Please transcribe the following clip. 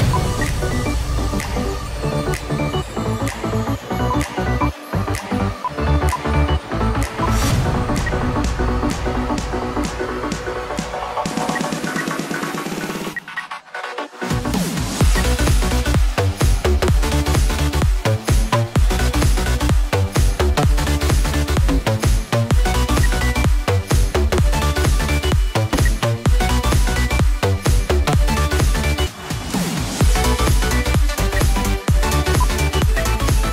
(no speech)